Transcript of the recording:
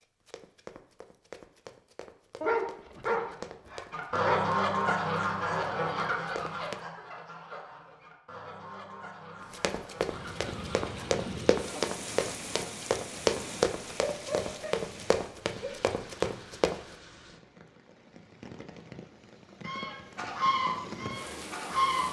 (no speech)